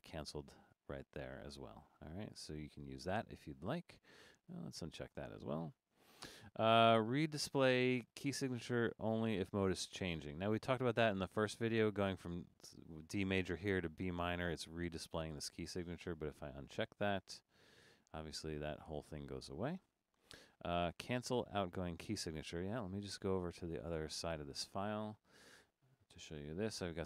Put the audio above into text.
canceled right there as well. All right, so you can use that if you'd like. Let's uncheck that as well. Read display key signature only if mode is changing. Now we talked about that in the first video, going from D major here to B minor. It's redisplaying this key signature, but if I uncheck that, obviously that whole thing goes away. Cancel outgoing key signature. Yeah, let me just go over to the other side of this file to show you this. I've got